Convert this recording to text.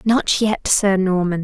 Not yet, Sir Norman.